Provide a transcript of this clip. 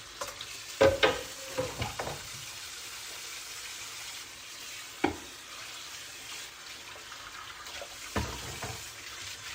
(no speech)